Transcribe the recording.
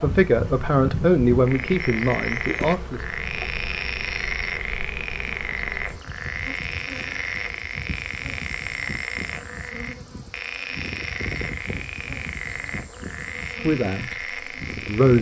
a figure apparent only when we keep in mind the artless without rose